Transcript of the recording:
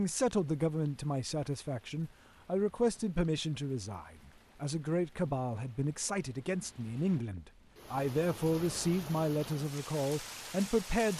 settled the government to my satisfaction, I requested permission to resign, as a great cabal had been excited against me in England. I therefore received my letters of recall and prepared